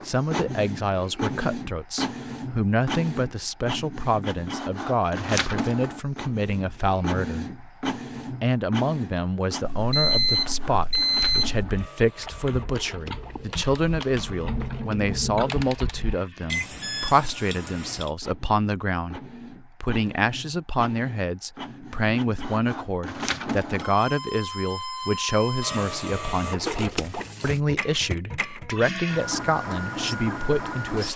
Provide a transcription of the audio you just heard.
Some of the exiles were cutthroats, whom nothing but the special providence of God had prevented from committing a foul murder; and among them was the owner of the spot which had been fixed for the butchery. The children of Israel, when they saw the multitude of them, prostrated themselves upon the ground, putting ashes upon their heads, praying with one accord, that the God of Israel would show his mercy upon his people. Accordingly issued, directing that Scotland should be put into a